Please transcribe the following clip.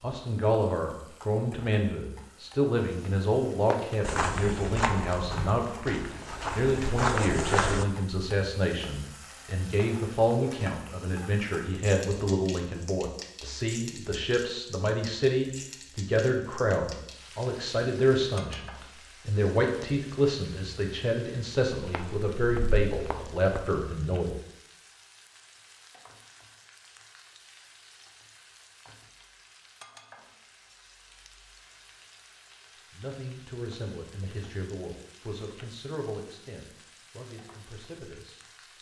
Austin Golliver, grown to manhood, still living in his old log cabin near the Lincoln House in Mount Creek, nearly 20 years after Lincoln's assassination, and gave the following account of an adventure he had with the little Lincoln boy. The sea, the ships, the mighty city, the gathered crowd, all excited their astonishment, and their white teeth glistened as they chatted incessantly with a very babel of laughter and noise. Nothing to resemble it in the history of the world. It was of considerable extent, rugged and precipitous,